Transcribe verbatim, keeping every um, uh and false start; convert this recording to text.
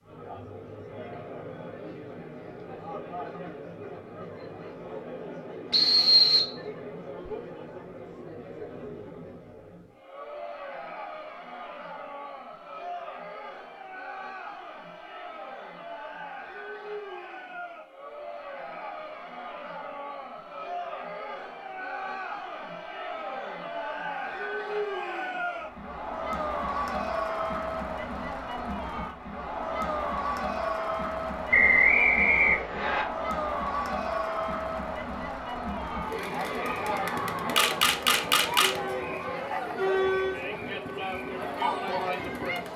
(no speech)